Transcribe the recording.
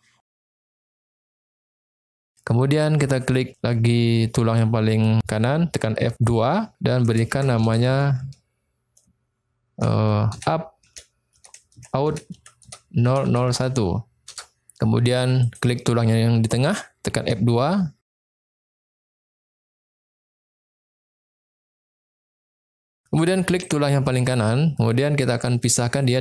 Kemudian kita klik lagi tulang yang paling kanan, tekan F2 dan berikan namanya up out 001. Kemudian klik tulangnya yang di tengah, tekan F2. Kemudian klik tulang yang paling kanan, kemudian kita akan pisahkan dia